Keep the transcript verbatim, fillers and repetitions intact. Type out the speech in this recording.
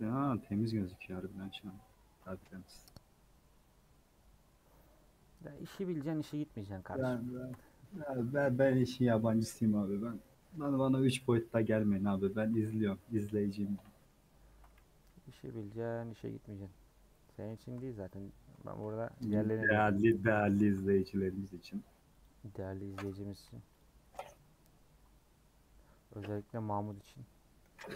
Ya temiz gözüküyor harbiden şu an. Tertemiz. Ya işi bileceksin, işi gitmeyeceksin kardeşim. Ben, ben, ben, ben işin yabancısıyım abi ben. Bana, bana üç boyutta gelmeyin abi, ben izliyorum, izleyiciyim. İşi bileceksin, işe gitmeyeceksin. Senin için değil zaten. Ben burada değerli, değerli, değerli izleyicilerimiz için. Değerli izleyicimiz için. Özellikle Mahmut için.